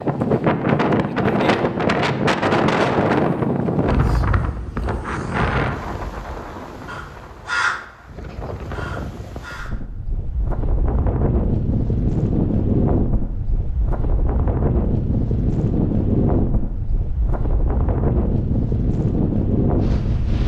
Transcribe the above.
(no speech)